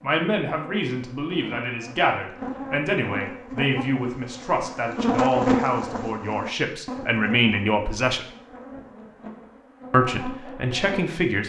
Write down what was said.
My men have reason to believe that it is gathered, and anyway, they view with mistrust that it should all be housed aboard your ships and remain in your possession. Merchant, and checking figures